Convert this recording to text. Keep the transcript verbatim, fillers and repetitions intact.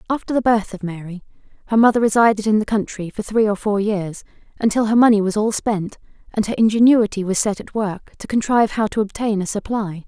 After the birth of Mary, her mother resided in the country for three or four years until her money was all spent and her ingenuity was set at work to contrive how to obtain a supply.